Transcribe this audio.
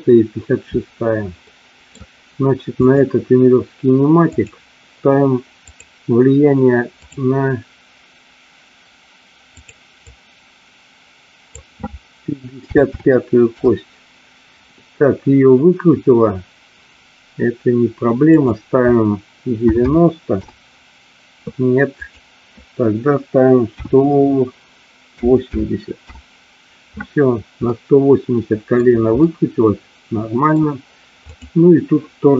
56. Значит, на этот эмировский нематик ставим влияние на 55-ю кость. Так, ее выкрутила. Это не проблема. Ставим 90. Нет. Тогда ставим 180. Все, на 180 колено выкрутилось. Нормально. Ну и тут тоже